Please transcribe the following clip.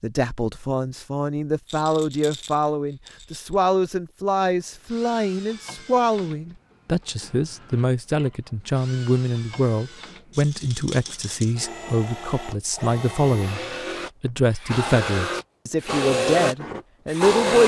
The dappled fawns fawning, the fallow deer following, the swallows and flies flying and swallowing. Duchesses, the most delicate and charming women in the world, went into ecstasies over couplets like the following, addressed to the favourites. As if you were dead, and little boys